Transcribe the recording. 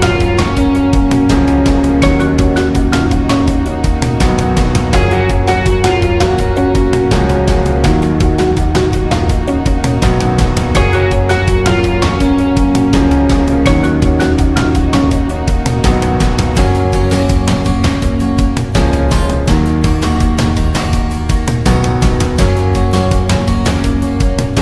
(no speech)